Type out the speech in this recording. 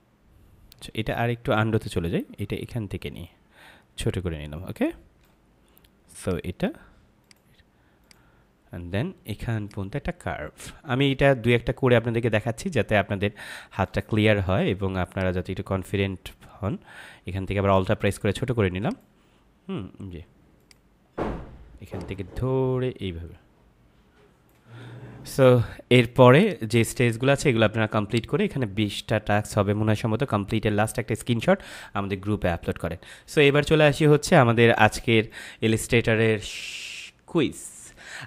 এটা আর একটু আন্ডোতে চলে যায়, এটা এখান থেকে নিয়ে ছোট করে নিলাম। ওকে, সো এটা অ্যান্ড দেন এখান পর্যন্ত একটা কার্ভ। আমি এটা 2-1টা করে আপনাদেরকে দেখাচ্ছি যাতে আপনাদের হাতটা ক্লিয়ার হয় এবং আপনারা যাতে একটু কনফিডেন্ট হন। এখান থেকে আবার অল্টা প্রেস করে ছোট করে নিলাম। জি, এখান থেকে ধরে এইভাবে। সো এরপরে যে স্টেজগুলো আছে এগুলো আপনারা কমপ্লিট করে এখানে 20টা টাস্ক হবে মনে হয় সম্ভবত। কমপ্লিটের লাস্ট একটা স্ক্রিনশট আমাদের গ্রুপে আপলোড করেন। সো এবার চলে আসি হচ্ছে আমাদের আজকের ইলাস্ট্রেটরের কুইজ।